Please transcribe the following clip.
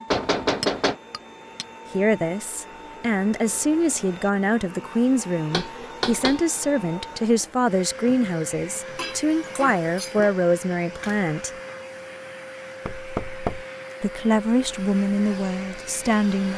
Hear this, and as soon as he had gone out of the queen's room, he sent a servant to his father's greenhouses to inquire for a rosemary plant. The cleverest woman in the world standing